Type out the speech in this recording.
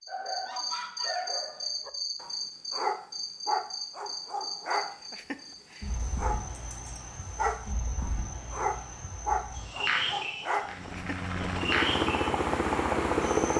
(no speech)